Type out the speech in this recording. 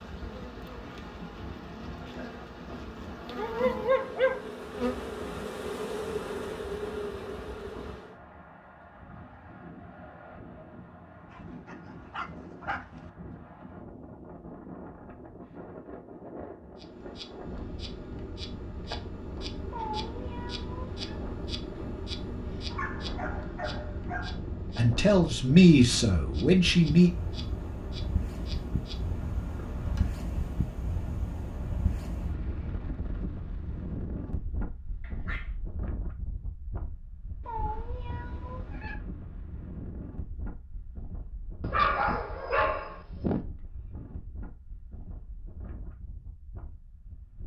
And tells me so when she meets.